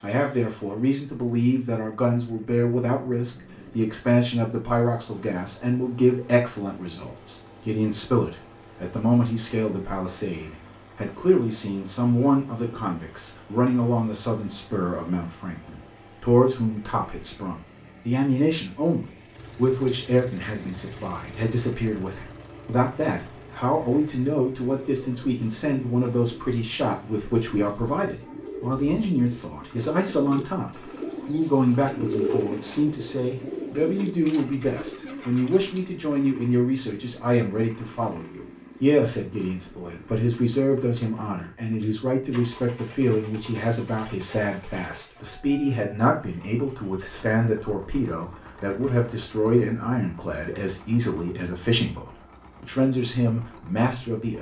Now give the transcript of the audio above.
I have, therefore, reason to believe that our guns will bear without risk the expansion of the pyroxyle gas and will give excellent results. Gideon Spilett, at the moment he scaled the palisade, had clearly seen some one of the convicts running along the southern spur of Mount Franklin, towards whom Top had sprung. The ammunition only, with which Ayrton had been supplied, had disappeared with him. Without that, how are we to know to what distance we can send one of those pretty shot with which we are provided? While the engineer thought, his eye fell on Top, who, going backwards and forwards, seemed to say, "Whatever you do will be best. When you wish me to join you in your researches, I am ready to follow you." "Yes," said Gideon Spilett, "but his reserve does him honor, and it is right to respect the feeling which he has about his sad past. The Speedy had not been able to withstand a torpedo that would have destroyed an ironclad as easily as a fishing boat, which renders him master of the